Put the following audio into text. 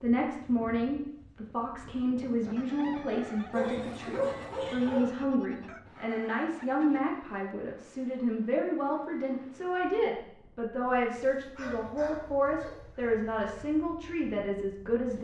The next morning, the fox came to his usual place in front of the tree, for he was hungry, and a nice young magpie would have suited him very well for dinner. So I did, but though I have searched through the whole forest, there is not a single tree that is as good as this.